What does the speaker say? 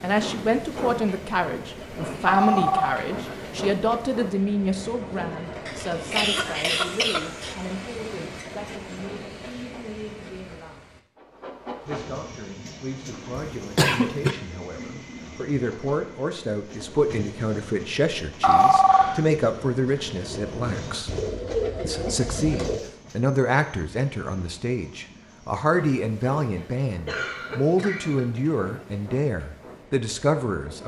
And as she went to court in the carriage, the family carriage, she adopted a demeanor so grand, self-satisfied, literally, and important that it made even laugh. This doctrine leads to fraudulent imitation, however, for either port or stout is put into counterfeit Cheshire cheese to make up for the richness it lacks. Succeed, and other actors enter on the stage, a hardy and valiant band, molded to endure and dare, the discoverers